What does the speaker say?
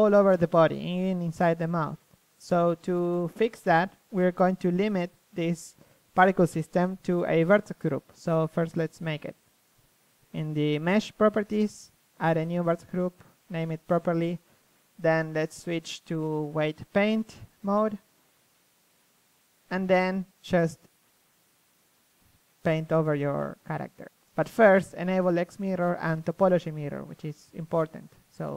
all over the body, even inside the mouth. So to fix that, we're going to limit this particle system to a vertex group. So first let's make it. In the mesh properties, add a new vertex group, name it properly. Then let's switch to weight paint mode. And then just paint over your character. But first, enable X mirror and topology mirror, which is important. So